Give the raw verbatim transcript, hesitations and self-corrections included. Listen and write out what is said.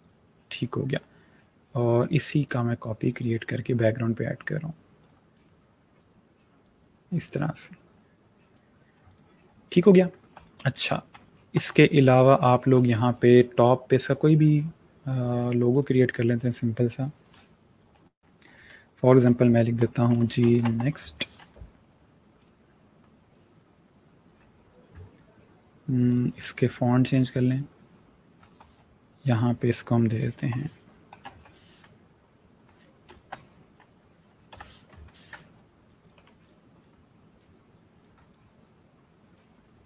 ठीक हो गया। और इसी का मैं कॉपी क्रिएट करके बैकग्राउंड पे ऐड कर रहा हूँ इस तरह से, ठीक हो गया। अच्छा, इसके अलावा आप लोग यहाँ पे टॉप पे इसका कोई भी लोगो क्रिएट कर लेते हैं सिंपल सा। फॉर एग्जांपल मैं लिख देता हूँ जी नेक्स्ट, इसके फॉन्ट चेंज कर लें, यहाँ पे इसको हम दे देते हैं